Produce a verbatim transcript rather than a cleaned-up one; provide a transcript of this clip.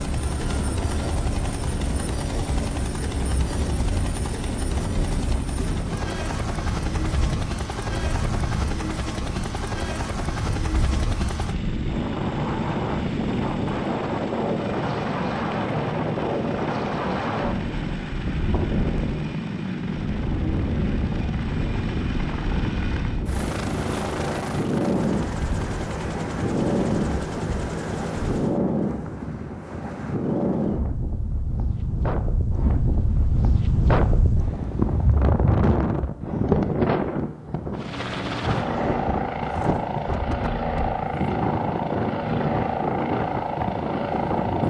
(no speech)